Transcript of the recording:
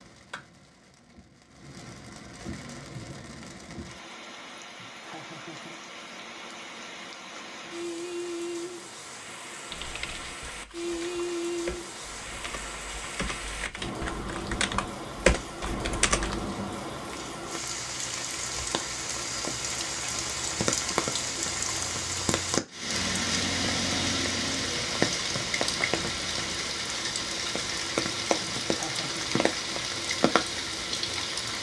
(no speech)